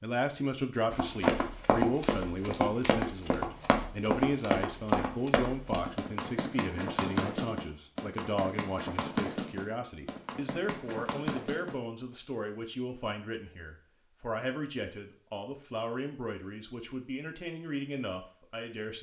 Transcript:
At last he must have dropped asleep, for he woke suddenly with all his senses alert, and opening his eyes found a full-grown fox within 6 feet of him sitting on its haunches, like a dog, and watching his face with curiosity. It is therefore only the bare bones of the story which you will find written here, for I have rejected all the flowery embroideries which would be entertaining reading enough, I dare say.